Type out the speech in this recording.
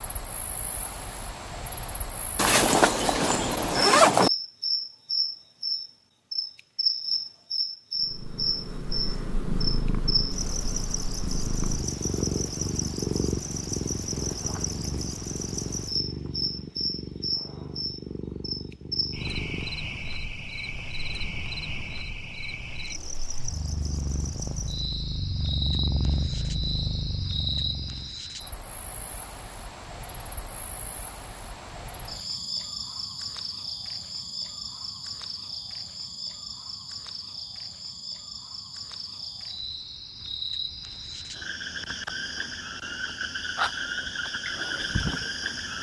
(no speech)